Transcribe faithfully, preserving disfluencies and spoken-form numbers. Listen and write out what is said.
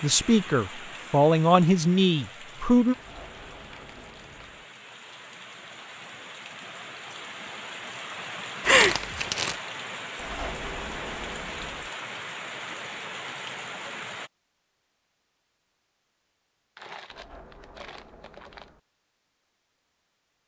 The speaker, falling on his knee, prudent.